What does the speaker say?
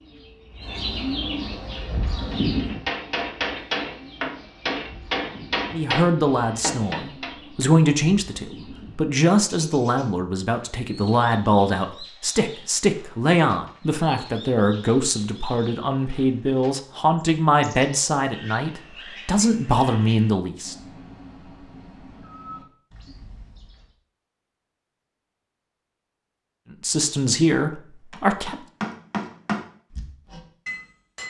He heard the lad snore, was going to change the tune, but just as the landlord was about to take it, the lad bawled out, "Stick, stick, lay on." The fact that there are ghosts of departed unpaid bills haunting my bedside at night doesn't bother me in the least. Systems here are kept